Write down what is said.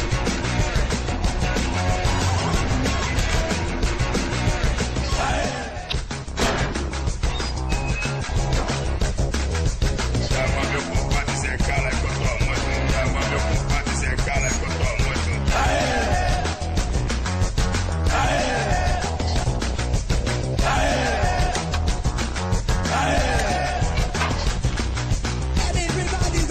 (no speech)